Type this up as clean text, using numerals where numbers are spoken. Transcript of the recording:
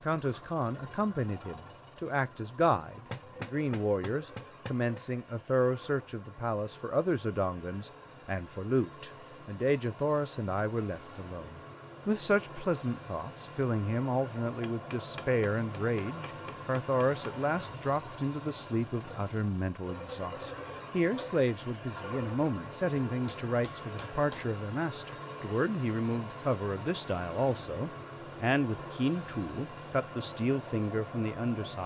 Countess Khan accompanied him to act as guide, the green warriors commencing a thorough search of the palace for other Zodongans and for loot, and Dejah Thoris and I were left alone. With such pleasant thoughts filling him alternately with despair and rage, Carthoris at last dropped into the sleep of utter mental exhaustion. Here slaves were busy in a moment setting things to rights for the departure of their master. Afterward he removed the cover of this dial also, and with keen tool cut the steel finger from the underside